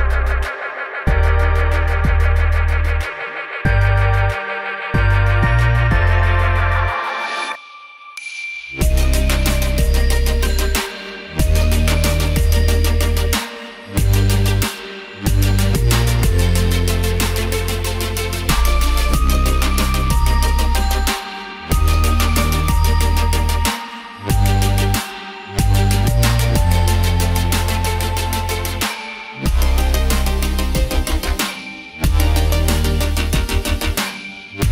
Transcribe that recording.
(no speech)